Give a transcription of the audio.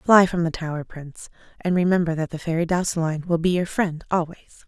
Fly from the Tower, Prince, and remember that the fairy Douceline will be your friend always.